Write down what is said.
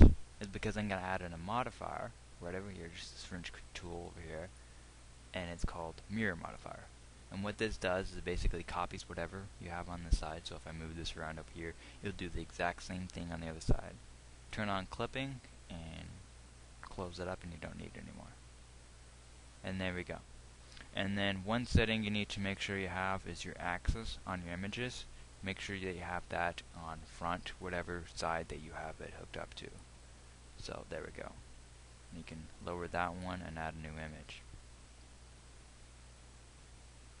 is because I'm going to add in a modifier right over here, just this wrench tool over here, and it's called mirror modifier. And what this does is it basically copies whatever you have on the side. So if I move this around up here, it'll do the exact same thing on the other side. Turn on clipping and close it up, and you don't need it anymore. And there we go. And then one setting you need to make sure you have is your axis on your images. Make sure that you have that on front, whatever side that you have it hooked up to. So there we go. You can lower that one and add a new image.